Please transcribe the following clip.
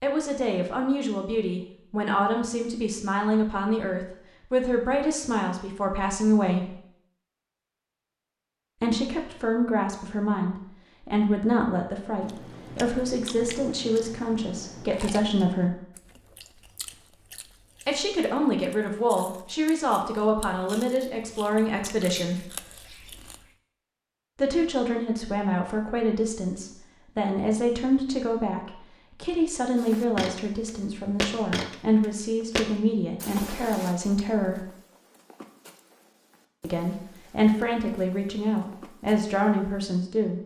It was a day of unusual beauty, when autumn seemed to be smiling upon the earth with her brightest smiles before passing away. And she kept firm grasp of her mind, and would not let the fright, of whose existence she was conscious, get possession of her. If she could only get rid of wool, she resolved to go upon a limited exploring expedition. The two children had swam out for quite a distance. Then, as they turned to go back, Kitty suddenly realized her distance from the shore, and was seized with immediate and paralyzing terror. Again, and frantically reaching out, as drowning persons do,